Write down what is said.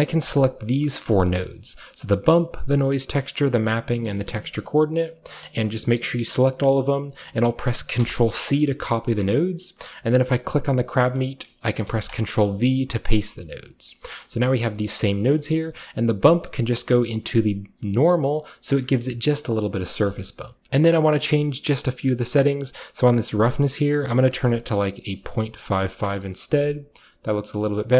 I can select these 4 nodes. So the bump, the noise texture, the mapping, and the texture coordinate, and just make sure you select all of them, and I'll press Ctrl-C to copy the nodes, and then if I click on the crab meat, I can press Ctrl-V to paste the nodes. So now we have these same nodes here, and the bump can just go into the normal, so it gives it just a little bit of surface bump. And then I want to change just a few of the settings. So on this roughness here, I'm going to turn it to like a 0.55 instead. That looks a little bit better.